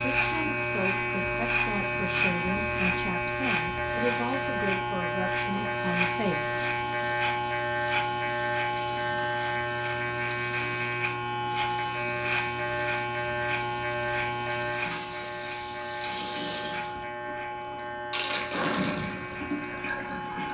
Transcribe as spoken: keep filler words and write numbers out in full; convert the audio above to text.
This kind of soap is excellent for shaving and chapped hands. It is also good for eruptions on the face.